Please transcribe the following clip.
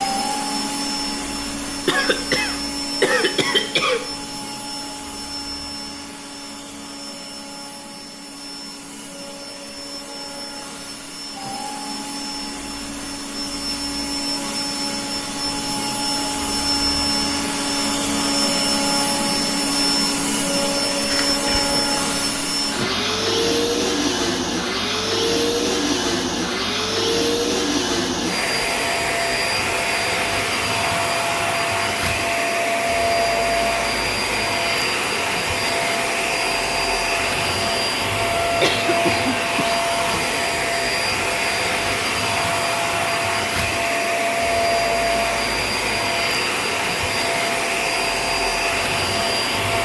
(no speech)